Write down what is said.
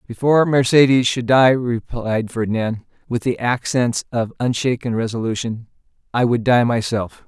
Before Mercedes should die, replied Ferdinand, with the accents of unshaken resolution, I would die myself.